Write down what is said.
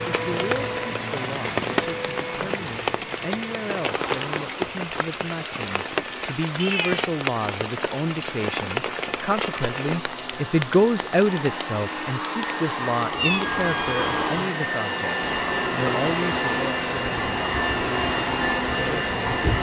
If the wheel seeks the line, it is to be permanent anywhere else than in the fitments of its maxims, to be universal laws of its own dictation. Consequently, if it goes out of itself and seeks this law in the character of any of its objects, there always results